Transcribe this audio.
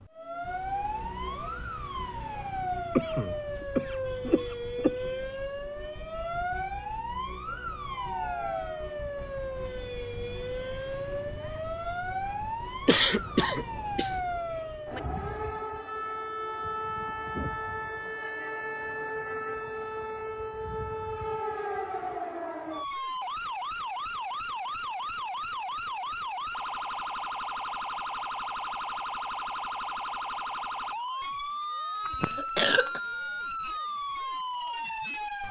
(no speech)